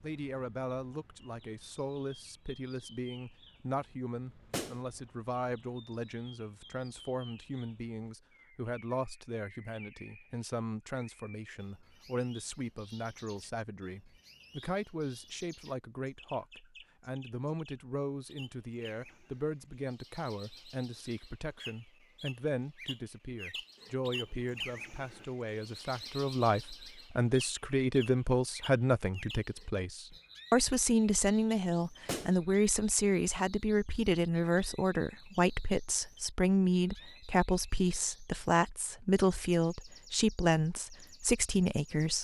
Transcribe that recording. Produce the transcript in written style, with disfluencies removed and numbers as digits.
Lady Arabella looked like a soulless, pitiless being, not human, unless it revived old legends of transformed human beings who had lost their humanity in some transformation or in the sweep of natural savagery. The kite was shaped like a great hawk, and the moment it rose into the air, the birds began to cower and seek protection, and then to disappear. Joy appeared to have passed away as a factor of life, and this creative impulse had nothing to take its place. The horse was seen descending the hill, and the wearisome series had to be repeated in reverse order: White Pits, Spring Mead, Capel's Peace, The Flats, Middlefield, Sheeplands, 16 acres.